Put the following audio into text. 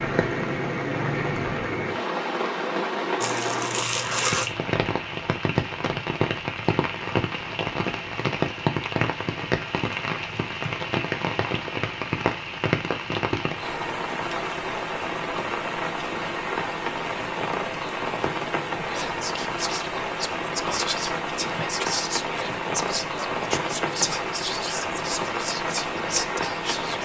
(no speech)